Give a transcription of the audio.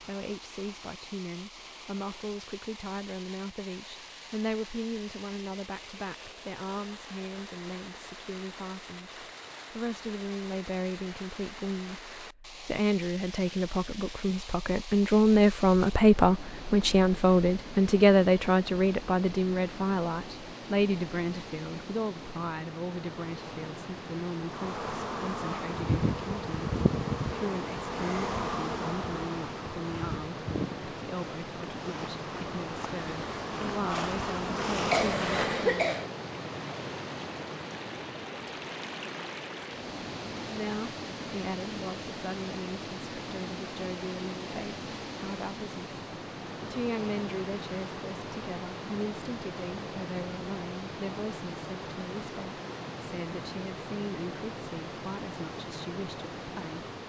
They were each seized by 2 men. A muffler was quickly tied round the mouth of each, and they were pinioned to one another back to back, their arms, hands, and legs securely fastened. The rest of the room lay buried in complete gloom. Sir Andrew had taken a pocket-book from his pocket, and drawn therefrom a paper, which he unfolded, and together they tried to read it by the dim red firelight. Lady de Brantefield, with all the pride of all the de Brantefields since the Norman conquest concentrated in her countenance, threw an excommunicative arm to Maria upon the arm. The elbow faltered not, it never stirred. For a while no sound was heard even of its falling. "Now," he added, whilst a sudden uneasiness crept over his jovial little face, "how about business?" The 2 young men drew their chairs closer together, and instinctively, though they were alone, their voices sank to a whisper, said that she had seen and could see quite as much as she wished of the play.